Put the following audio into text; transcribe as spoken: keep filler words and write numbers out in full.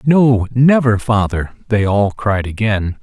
"No, never, father," they all cried again.